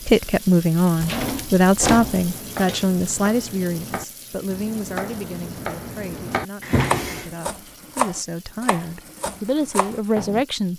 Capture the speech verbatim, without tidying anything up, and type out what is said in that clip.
Kit kept moving on, without stopping, not showing the slightest weariness, but Levine was already beginning to be afraid he could not pick it up. He was so tired. The ability of resurrection.